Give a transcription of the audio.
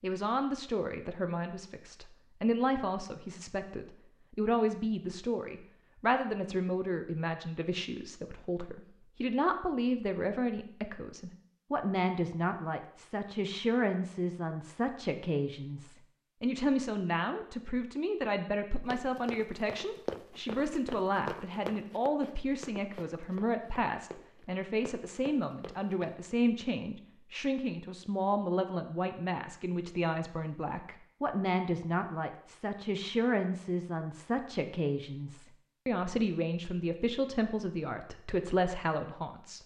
It was on the story that her mind was fixed. And in life also, he suspected, it would always be the story, rather than its remoter imaginative issues that would hold her. He did not believe there were ever any echoes in it. What man does not like such assurances on such occasions? And you tell me so now, to prove to me that I'd better put myself under your protection? She burst into a laugh that had in it all the piercing echoes of her Murat past, and her face at the same moment underwent the same change, shrinking into a small, malevolent white mask in which the eyes burned black. What man does not like such assurances on such occasions? Curiosity ranged from the official temples of the art to its less hallowed haunts.